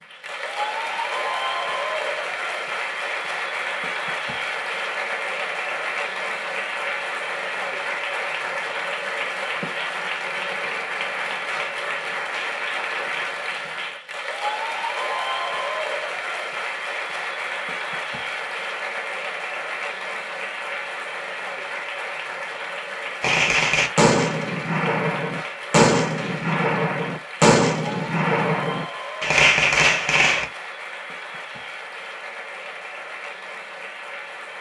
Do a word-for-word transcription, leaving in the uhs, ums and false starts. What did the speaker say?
(no speech)